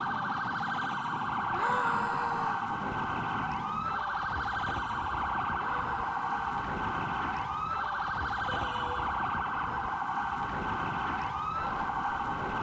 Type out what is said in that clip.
(no speech)